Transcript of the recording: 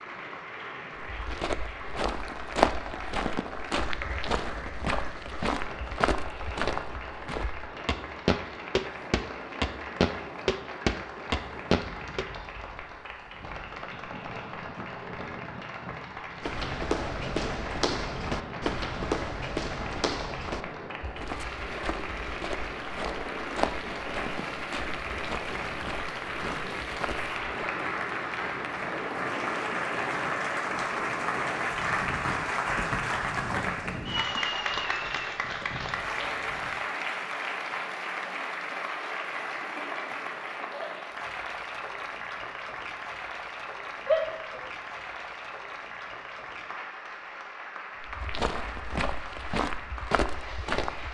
(no speech)